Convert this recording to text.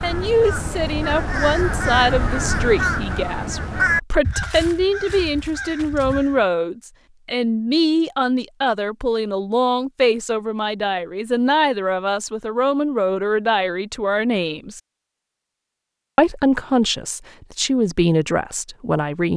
And you sitting up one side of the street, he gasped, pretending to be interested in Roman roads, and me on the other pulling a long face over my diaries, and neither of us with a Roman road or a diary to our names. Quite unconscious that she was being addressed when Irene